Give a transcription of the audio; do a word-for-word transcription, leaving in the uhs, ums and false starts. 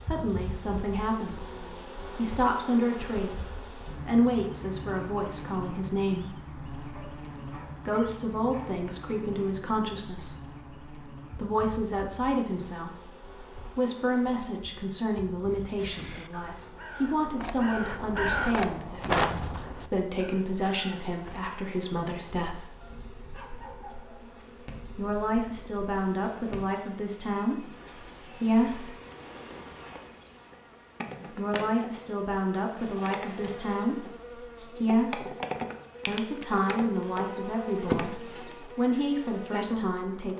Suddenly something happens. He stops under a tree and waits as for a voice calling his name. Ghosts of old things creep into his consciousness. The voices outside of himself whisper a message concerning the limitations of life. He wanted someone to understand the fear that had taken possession of him after his mother's death. "Your life is still bound up with the life of this town?" he asked. "Your life is still bound up with the life of this town?" he asked. There is a time in the life of every boy when he, for the first time, takes